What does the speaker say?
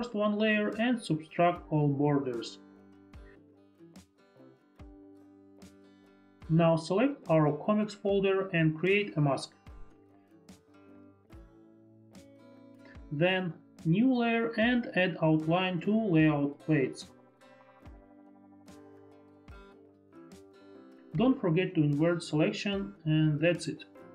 one layer and subtract all borders. Now select our comics folder and create a mask. Then new layer and add outline to layout plates. Don't forget to invert selection, and that's it.